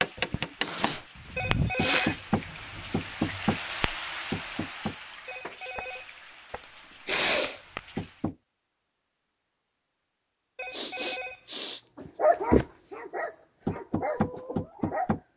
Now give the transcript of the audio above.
(no speech)